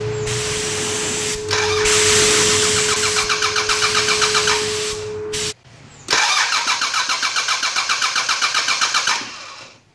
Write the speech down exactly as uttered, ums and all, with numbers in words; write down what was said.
(no speech)